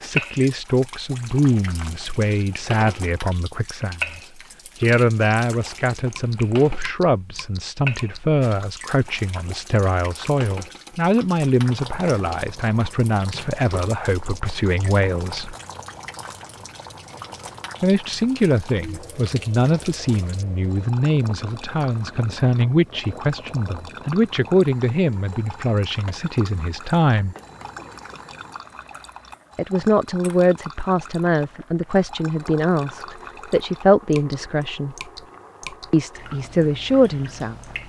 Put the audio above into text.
Sickly stalks of broom swayed sadly upon the quicksands. Here and there were scattered some dwarf shrubs and stunted firs crouching on the sterile soil. Now that my limbs are paralyzed, I must renounce forever the hope of pursuing whales. The most singular thing was that none of the seamen knew the names of the towns concerning which he questioned them, and which, according to him, had been flourishing cities in his time. It was not till the words had passed her mouth, and the question had been asked, that she felt the indiscretion. He still assured himself